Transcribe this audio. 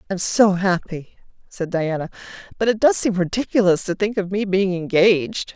"I'm so happy," said Diana, "but it does seem ridiculous to think of me being engaged."